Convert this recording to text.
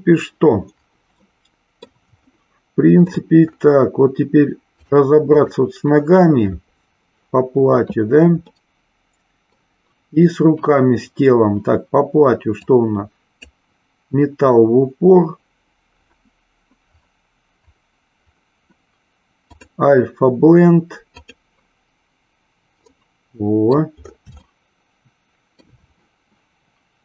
И что? В принципе, так, вот теперь разобраться вот с ногами по платью, да? И с руками, с телом. Так, по платью что у нас? Металл в упор. Альфа бленд. О.